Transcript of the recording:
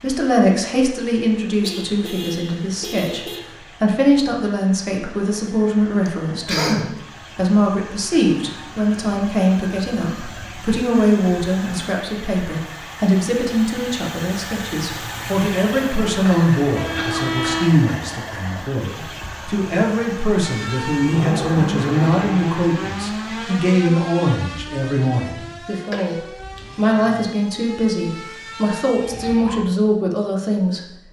Mr. Lennox hastily introduced the two figures into his sketch, and finished up the landscape with a subordinate reference to them, as Margaret perceived when the time came for getting up, putting away water and scraps of paper, and exhibiting to each other their sketches. For to every person on board the several steamers that they employed, to every person with whom he had so much as a nodding acquaintance, he gave an orange every morning. Before, my life has been too busy, my thoughts too much absorbed with other things,